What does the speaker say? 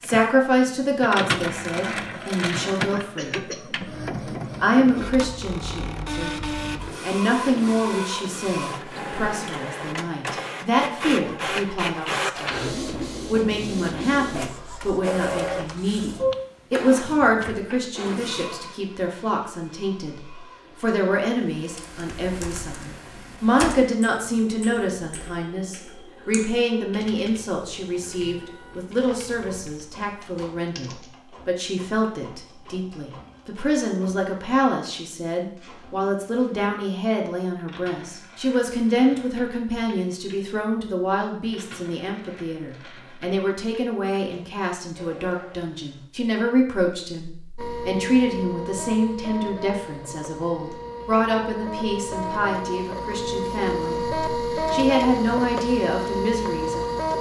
Sacrifice to the gods, they said, and you shall go free. I am a Christian, she answered, and nothing more would she say, press her as they might. That fear, replied Augustine, would make him unhappy, but would not make him needy. It was hard for the Christian bishops to keep their flocks untainted, for there were enemies on every side. Monica did not seem to notice unkindness, repaying the many insults she received with little services tactfully rendered, but she felt it deeply. The prison was like a palace, she said, while its little downy head lay on her breast. She was condemned with her companions to be thrown to the wild beasts in the amphitheater, and they were taken away and cast into a dark dungeon. She never reproached him, and treated him with the same tender deference as of old. Brought up in the peace and piety of a Christian family, she had had no idea of the miseries